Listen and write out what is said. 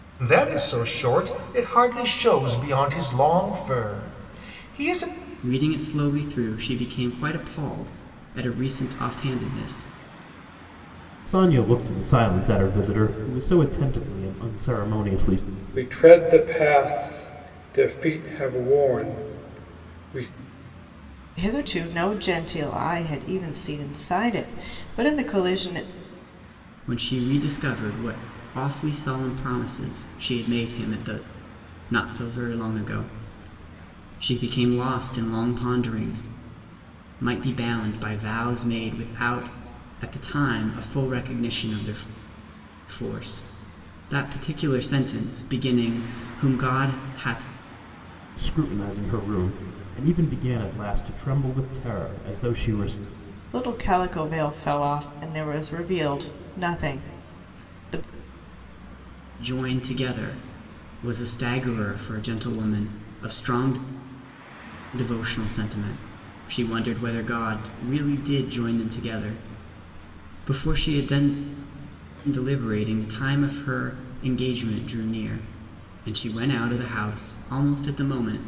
That is so short it hardly shows beyond his long fur. He is a... Reading it slowly through, she became quite appalled at her recent offhandedness. Sonia looked in silence at her visitor, who was so attentively and unceremoniously. We tread the paths their feet have worn. Hitherto no genteel eye had even seen inside it, but in the collision when she rediscovered what awfully solemn promises she had made him at the not so very long ago, she became lost in long ponderings, might be bound by vows made without, at the time, a full recognition of their force. That particular sentence, beginning, "Whom God hath," scrutinizing her room, and even began at last to tremble with terror, as though she were... Little calico veil fell off, and there was revealed nothing. Joined together was a staggerer for a gentlewoman of strong devotional sentiment. She wondered whether God really did join them together. Before she had done deliberating, the time of her engagement drew near, and she went out of the house almost at the moment